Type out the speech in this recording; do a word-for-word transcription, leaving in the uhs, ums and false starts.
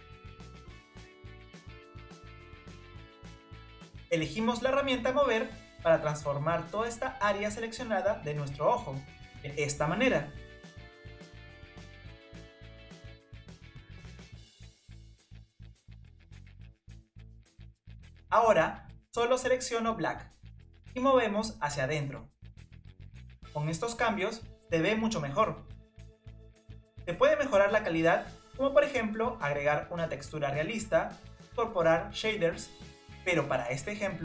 Elegimos la herramienta Mover para transformar toda esta área seleccionada de nuestro ojo, de esta manera. Ahora, solo selecciono Black y movemos hacia adentro. Con estos cambios, se ve mucho mejor. Se puede mejorar la calidad, como por ejemplo, agregar una textura realista, incorporar shaders, pero para este ejemplo,